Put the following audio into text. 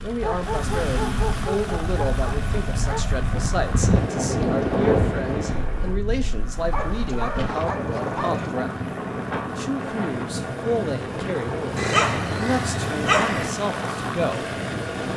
Only our posterity know the little that we think of such dreadful sights, to see our dear friends and relations lie bleeding at the outblood upon the ground. 2 canoes, full they had carried over, the next turn I myself was to go.